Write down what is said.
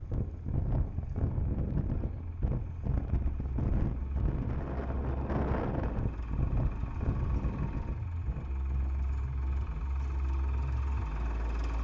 (no speech)